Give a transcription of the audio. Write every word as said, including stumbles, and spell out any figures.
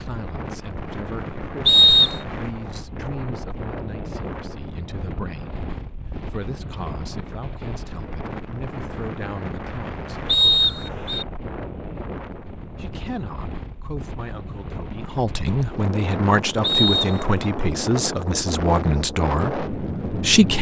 silence and whatever imprisons these dreams of midnight secrecy into the brain. For this cause, if thou canst help it, never throw down the Times, quoth Arthur. Ye cannot, quoth my uncle Toby, halting, when they had marched up to within twenty paces of Missus Wadman's door. She